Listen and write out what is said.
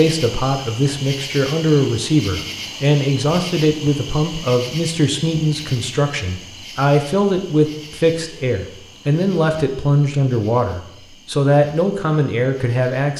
Placed a pot of this mixture under a receiver and exhausted it with a pump of Mr. Smeaton's construction. I filled it with fixed air and then left it plunged under water so that no common air could have access